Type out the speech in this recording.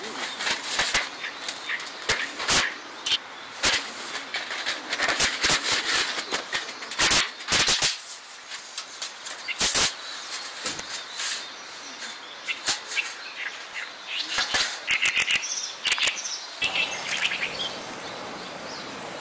(no speech)